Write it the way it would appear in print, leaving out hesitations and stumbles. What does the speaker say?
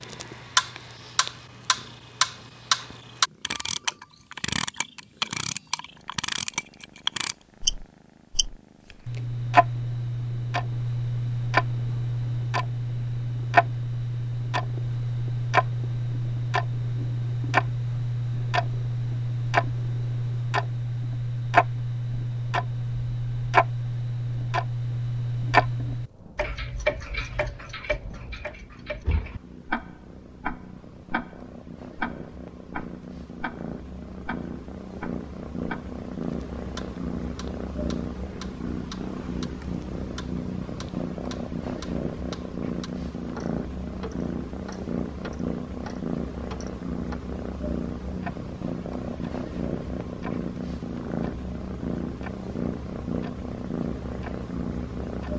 (no speech)